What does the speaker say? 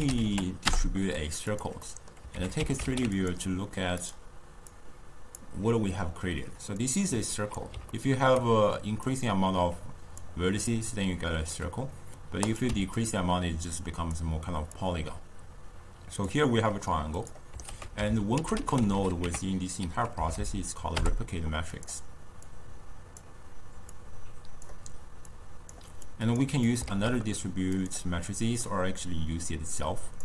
We distribute a circles and take a 3D viewer to look at what we have created. So this is a circle. If you have an increasing amount of vertices, then you get a circle. But if you decrease the amount, it just becomes more kind of polygon. So here we have a triangle. And one critical node within this entire process is called replicate matrix. And we can use another distribute matrices or actually use it itself.